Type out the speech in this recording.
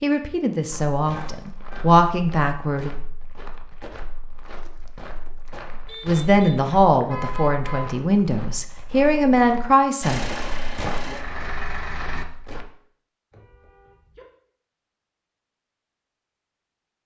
He repeated this so often, walking backward, was then in the hall with the 24 windows, hearing a man cry something.